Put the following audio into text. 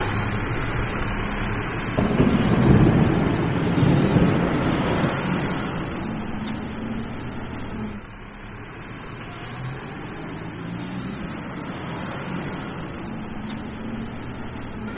(no speech)